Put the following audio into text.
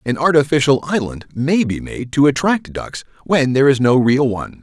An artificial island may be made to attract ducks when there is no real one.